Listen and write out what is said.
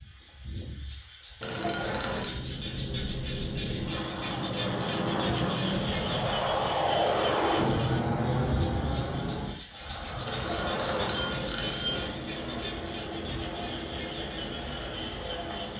(no speech)